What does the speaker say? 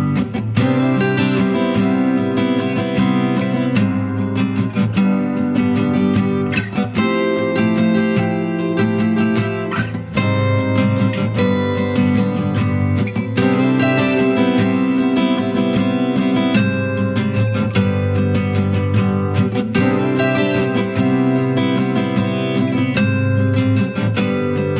(no speech)